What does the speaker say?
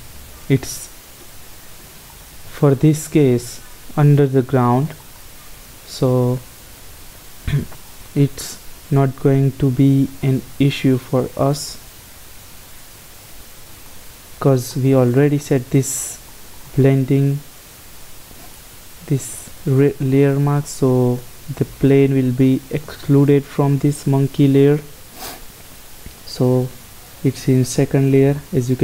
It's for this case under the ground, so it's not going to be an issue for us because we already set this blending, this layer mask, so the plane will be excluded from this monkey layer. So it's in second layer, as you can